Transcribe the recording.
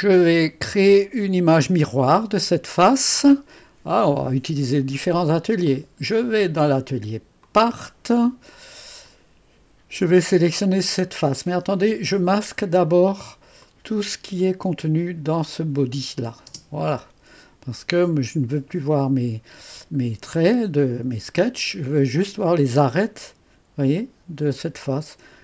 Je vais créer une image miroir de cette face. On va utiliser différents ateliers. Je vais dans l'atelier Part. Je vais sélectionner cette face. Mais attendez, je masque d'abord tout ce qui est contenu dans ce body là. Voilà. Parce que je ne veux plus voir mes traits, mes sketchs. Je veux juste voir les arêtes, voyez, de cette face.